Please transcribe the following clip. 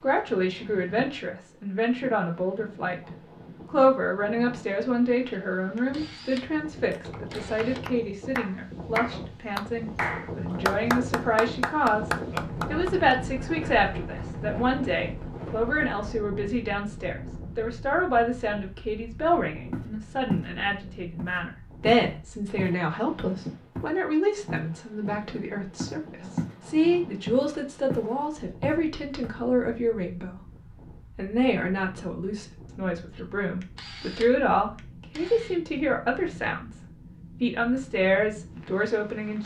Gradually she grew adventurous, and ventured on a bolder flight. Clover, running upstairs one day to her own room, stood transfixed at the sight of Katy sitting there, flushed, panting, but enjoying the surprise she caused. It was about 6 weeks after this that one day Clover and Elsie were busy downstairs. They were startled by the sound of Katy's bell ringing in a sudden and agitated manner. Then, since they are now helpless, why not release them and send them back to the Earth's surface? See, the jewels that stud the walls have every tint and color of your rainbow, and they are not so elusive. Noise with her broom, but through it all, Katy seemed to hear other sounds. Feet on the stairs, doors opening and